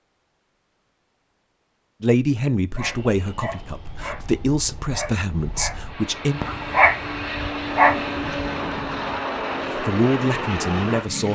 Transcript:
Lady Henry pushed away her coffee-cup with the ill-suppressed vehemence which for Lord Lackington never saw